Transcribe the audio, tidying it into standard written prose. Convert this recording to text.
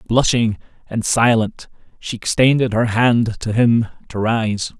Blushing and silent, she extended her hand to him to rise.